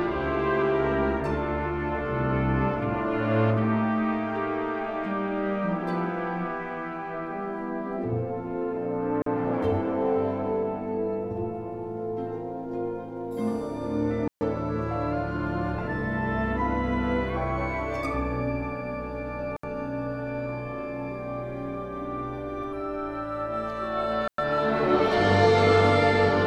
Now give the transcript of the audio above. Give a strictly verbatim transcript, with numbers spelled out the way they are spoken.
(no speech)